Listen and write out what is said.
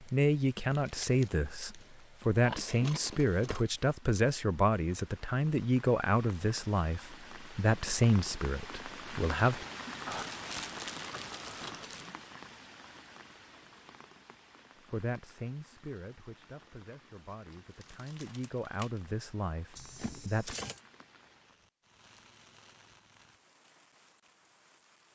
Nay, ye cannot say this. For that same Spirit which doth possess your bodies at the time that ye go out of this life, that same Spirit will have